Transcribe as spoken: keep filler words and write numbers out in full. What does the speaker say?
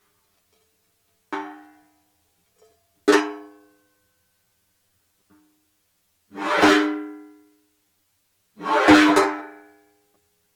(no speech)